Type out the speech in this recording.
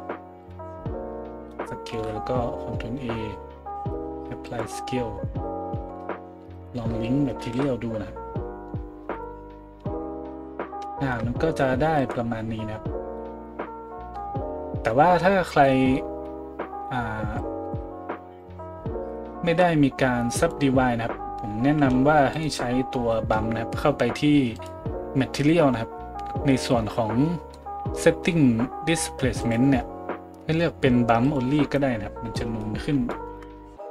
สกิลแล้วก็ Ctrl A Apply Skill ลองลิงก์ Material ดูนะมันก็จะได้ประมาณนี้นะครับแต่ว่าถ้าใครไม่ได้มีการ Subdivide นะครับผมแนะนำว่าให้ใช้ตัวบัมนะครับเข้าไปที่ Material นะครับในส่วนของ Setting Displacement เนี่ยให้เลือกเป็น Bump Only ก็ได้นะครับมันจะนูนขึ้น